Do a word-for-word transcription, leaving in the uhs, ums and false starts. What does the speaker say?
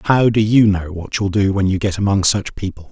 How do you know what you'll do when you get among such people?